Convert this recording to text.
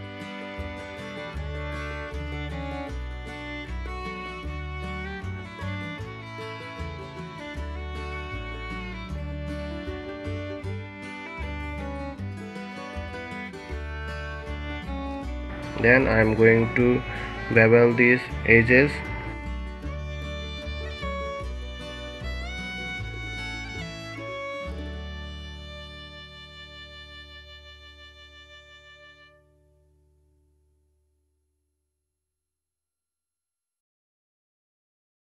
Then I am going to bevel these edges.